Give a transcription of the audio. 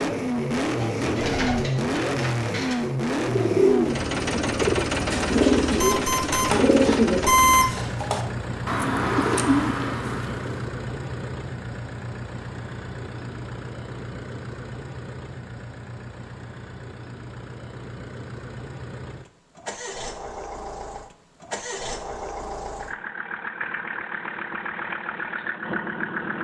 (no speech)